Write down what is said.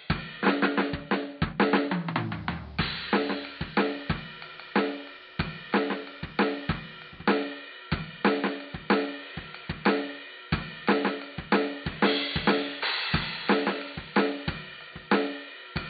(no speech)